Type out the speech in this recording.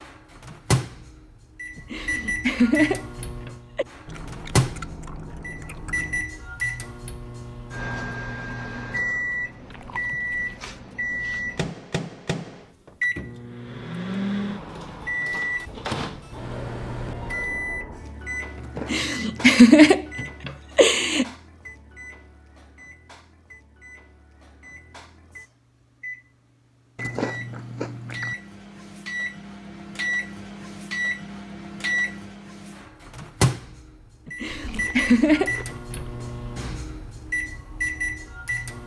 (no speech)